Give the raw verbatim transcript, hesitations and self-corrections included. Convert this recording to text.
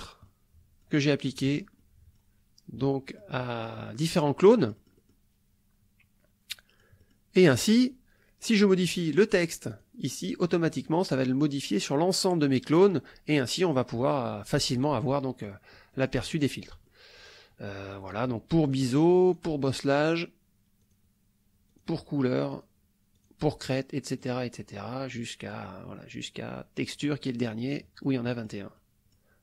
que j'ai appliqué donc à différents clones. Et ainsi, si je modifie le texte ici, automatiquement ça va le modifier sur l'ensemble de mes clones, et ainsi on va pouvoir facilement avoir donc euh, l'aperçu des filtres. Euh, voilà, donc pour biseau, pour bosselage, pour couleur, pour crête, et cetera, et cetera, jusqu'à voilà, jusqu'à texture qui est le dernier, où il y en a vingt et un.